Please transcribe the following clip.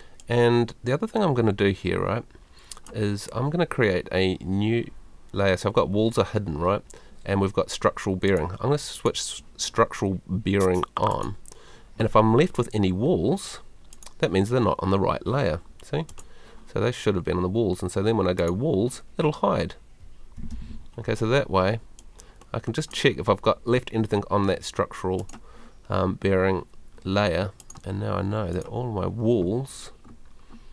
And the other thing I'm going to do here, right, is I'm going to create a new layer. So I've got walls are hidden, right, and we've got structural bearing. I'm going to switch structural bearing on, and if I'm left with any walls, that means they're not on the right layer. See? So they should have been on the walls, and so then when I go walls, it'll hide. Okay, so that way I can just check if I've got left anything on that structural bearing layer, and now I know that all my walls